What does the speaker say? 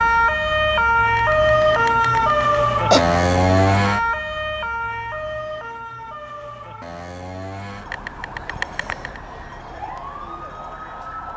(no speech)